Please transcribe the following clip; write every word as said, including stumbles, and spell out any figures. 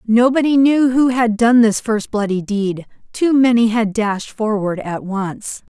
Nobody knew who had done this first bloody deed. Too many had dashed forward at once.